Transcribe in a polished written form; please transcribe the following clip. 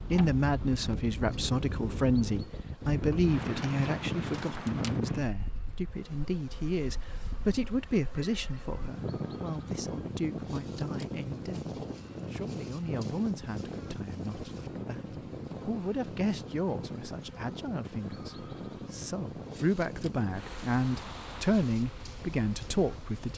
In the madness of his rhapsodical frenzy, I believe that he had actually forgotten I was there. Stupid indeed he is, but it would be a position for her, while this old Duke might die any day. Surely only a woman's hand could tie a knot like that. Who would have guessed yours were such agile fingers? So threw back the bag and, turning, began to talk with the